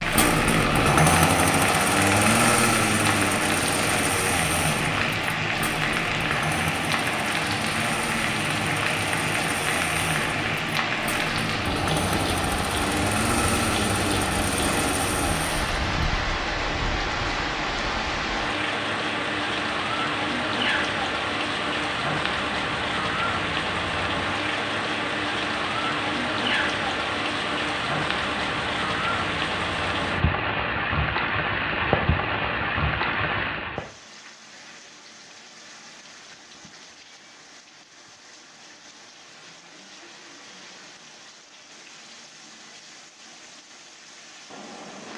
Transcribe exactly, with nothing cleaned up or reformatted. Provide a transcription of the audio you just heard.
(no speech)